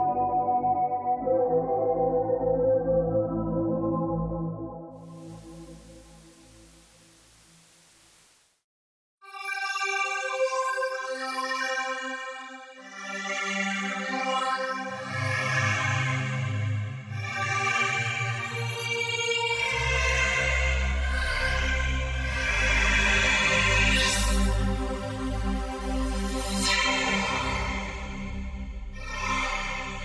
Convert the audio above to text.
(no speech)